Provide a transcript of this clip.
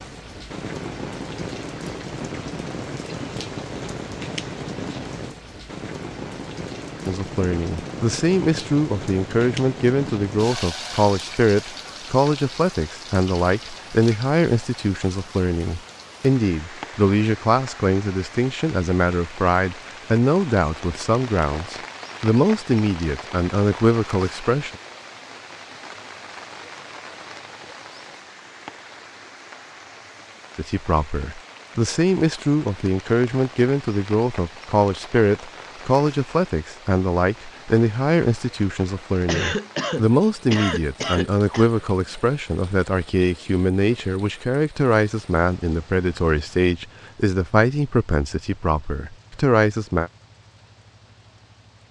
Of learning. The same is true of the encouragement given to the growth of college spirit, college athletics, and the like in the higher institutions of learning. Indeed, the leisure class claims a distinction as a matter of pride, and no doubt with some grounds. The most immediate and unequivocal expression proper. The same is true of the encouragement given to the growth of college spirit, college athletics, and the like in the higher institutions of learning. The most immediate and unequivocal expression of that archaic human nature which characterizes man in the predatory stage is the fighting propensity proper.